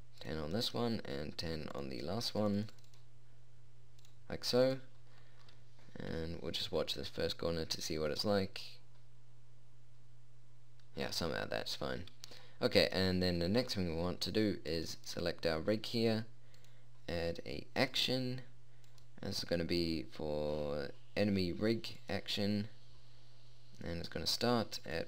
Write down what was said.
10 on this one, and 10 on the last one, like so. And we'll just watch this first corner to see what it's like. Yeah, somehow that's fine. Okay, and then the next thing we want to do is select our rig here, add a action. This is going to be for enemy rig action, and it's going to start at